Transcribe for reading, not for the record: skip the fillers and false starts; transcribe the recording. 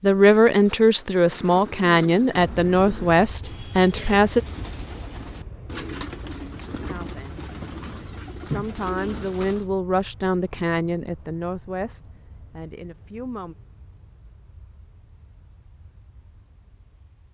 The river enters through a small canyon at the northwest and passes. Sometimes the wind will rush down the canyon at the northwest, and in a few moments